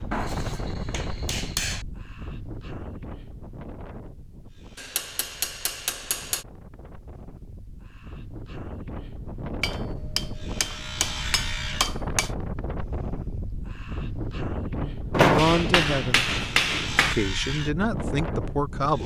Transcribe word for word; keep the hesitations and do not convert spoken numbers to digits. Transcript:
On to heaven. Cation did not think the poor cobbler